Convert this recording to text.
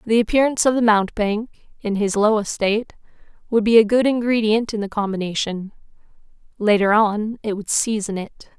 The appearance of the mountebank, in his lowest state, would be a good ingredient in the combination. Later on, it would season it.